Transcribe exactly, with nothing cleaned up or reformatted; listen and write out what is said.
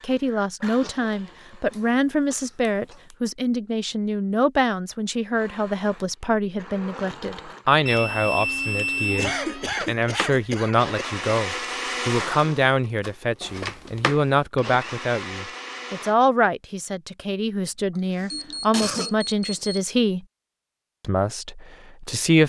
Katy lost no time, but ran for Missus Barrett, whose indignation knew no bounds when she heard how the helpless party had been neglected. I know how obstinate he is, and I'm sure he will not let you go. He will come down here to fetch you, and he will not go back without you. It's all right, he said to Katy, who stood near, almost as much interested as he. Must, to see if